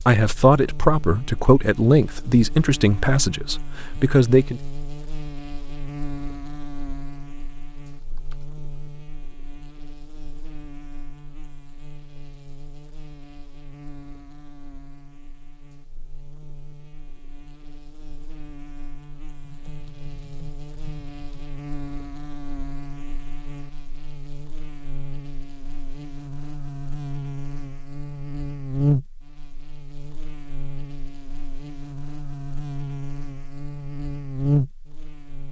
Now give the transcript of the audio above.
I have thought it proper to quote at length these interesting passages, because they can